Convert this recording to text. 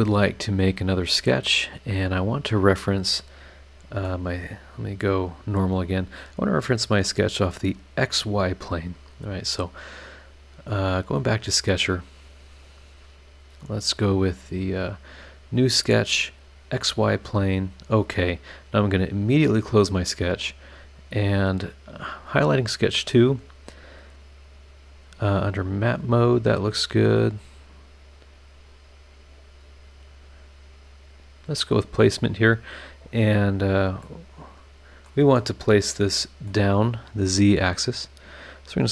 would like to make another sketch, and I want to reference let me go normal again. I want to reference my sketch off the XY plane. Alright, so going back to Sketcher, let's go with the new sketch, XY plane, OK. Now I'm going to immediately close my sketch, and highlighting sketch 2 under map mode, that looks good. Let's go with placement here, and we want to place this down the Z axis.